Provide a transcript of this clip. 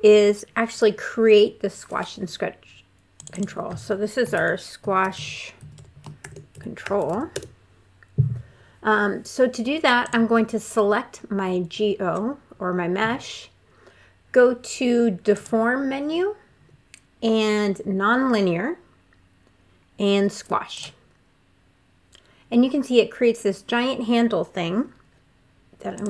is actually create the squash and stretch control. So this is our squash control. So to do that, I'm going to select my geo or my mesh, go to deform menu and nonlinear and squash. And you can see it creates this giant handle thing that I'm